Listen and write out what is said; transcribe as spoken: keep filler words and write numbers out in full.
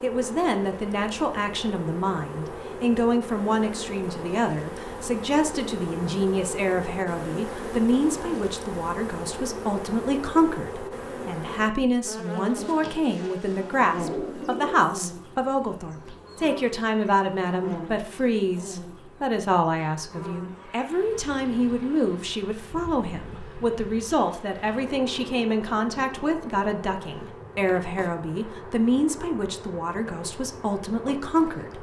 It was then that the natural action of the mind, in going from one extreme to the other, suggested to the ingenious heir of Harrowby the means by which the water ghost was ultimately conquered, and happiness once more came within the grasp of the house of Oglethorpe. Take your time about it, madam, but freeze. That is all I ask of you. Every time he would move, she would follow him, with the result that everything she came in contact with got a ducking. Heir of Harrowby, the means by which the water ghost was ultimately conquered.